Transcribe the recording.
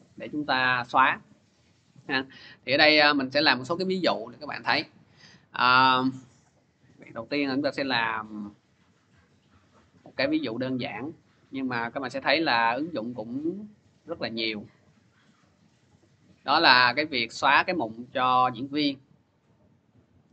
để chúng ta xóa. Thì ở đây mình sẽ làm một số cái ví dụ để các bạn thấy. Đầu tiên chúng ta sẽ làm một cái ví dụ đơn giản, nhưng mà các bạn sẽ thấy là ứng dụng cũng rất là nhiều. Đó là cái việc xóa cái mụn cho diễn viên.